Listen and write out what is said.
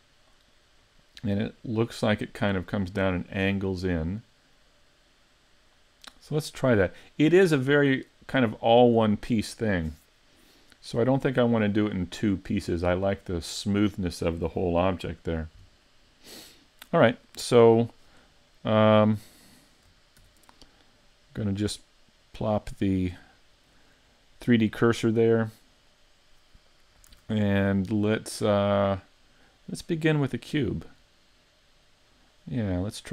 And it looks like it kind of comes down and angles in. So let's try that. It is a very kind of all one piece thing. So I don't think I want to do it in 2 pieces. I like the smoothness of the whole object there. All right, so I'm going to just plop the 3D cursor there. And let's begin with a cube. Yeah, let's try.